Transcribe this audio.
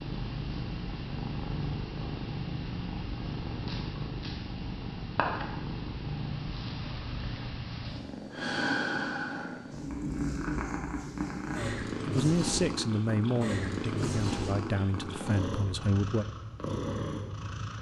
It was near 6 in the May morning when Dick began to ride down into the fen upon his homeward way.